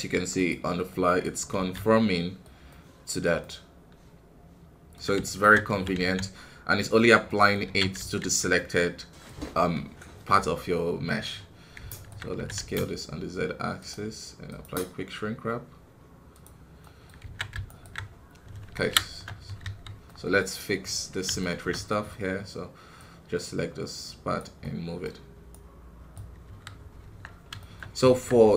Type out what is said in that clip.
you can see on the fly, it's confirming to that. So it's very convenient, and it's only applying it to the selected part of your mesh. So let's scale this on the Z axis and apply quick shrink wrap. Okay, so let's fix the symmetry stuff here. So just select this part and move it. So for